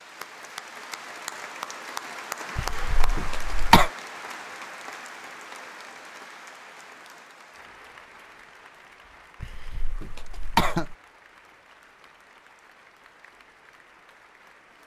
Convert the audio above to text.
(no speech)